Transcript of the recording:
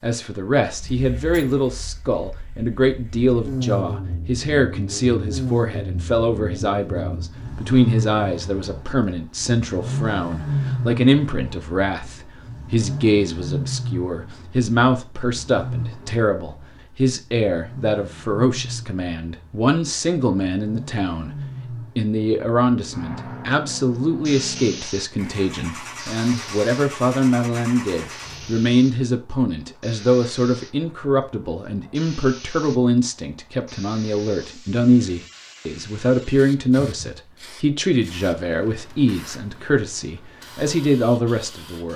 As for the rest, he had very little skull and a great deal of jaw. His hair concealed his forehead and fell over his eyebrows. Between his eyes there was a permanent central frown, like an imprint of wrath. His gaze was obscure, his mouth pursed up and terrible, his air that of ferocious command. One single man in the town, in the arrondissement, absolutely escaped this contagion, and whatever Father Madeleine did, remained his opponent, as though a sort of incorruptible and imperturbable instinct kept him on the alert and uneasy, without appearing to notice it. He treated Javert with ease and courtesy, as he did all the rest of the world.